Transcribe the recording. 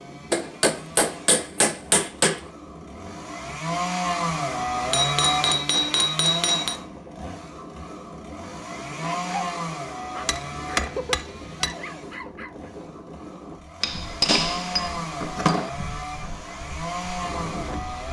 (no speech)